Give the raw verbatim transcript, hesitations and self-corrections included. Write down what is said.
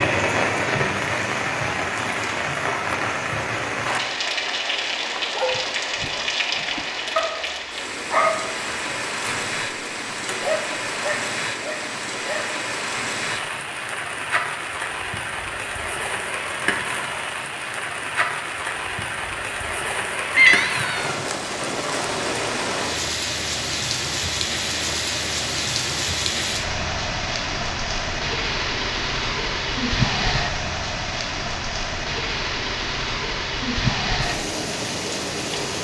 (no speech)